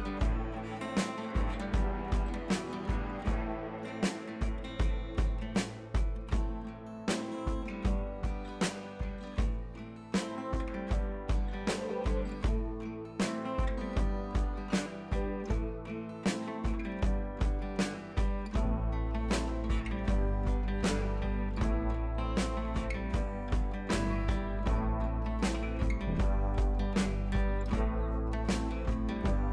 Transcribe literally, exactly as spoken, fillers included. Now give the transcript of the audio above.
(no speech)